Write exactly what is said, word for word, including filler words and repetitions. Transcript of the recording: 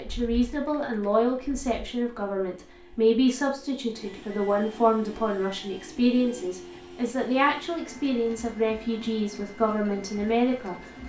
A reasonable and loyal conception of government may be substituted for the one formed upon Russian experiences, is that the actual experience of refugees with government in America